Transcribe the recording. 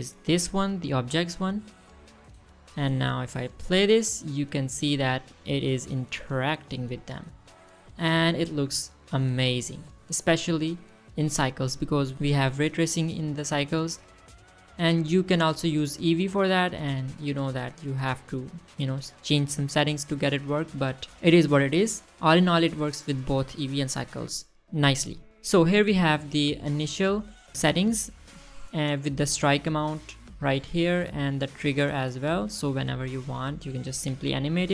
is this one, the objects one. And now if I play this, you can see that it is interacting with them. And it looks amazing, especially in cycles, because we have ray tracing in the cycles. And you can also use Eevee for that, and you know that you have to, change some settings to get it work, but it is what it is. All in all, it works with both Eevee and cycles nicely. So here we have the initial settings with the strike amount right here and the trigger as well. So whenever you want, you can just simply animate it.